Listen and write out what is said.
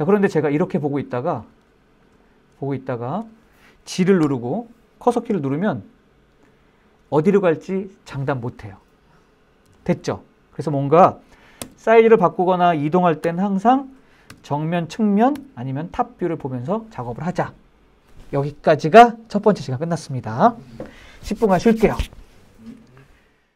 그런데 제가 이렇게 보고 있다가 G를 누르고 커서 키를 누르면 어디로 갈지 장담 못해요. 됐죠? 그래서 뭔가 사이즈를 바꾸거나 이동할 때는 항상 정면, 측면 아니면 탑뷰를 보면서 작업을 하자. 여기까지가 첫 번째 시간 끝났습니다. 10분간 쉴게요.